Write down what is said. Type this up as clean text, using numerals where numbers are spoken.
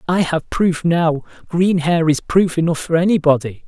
I have proof now. Green hair is proof enough for anybody.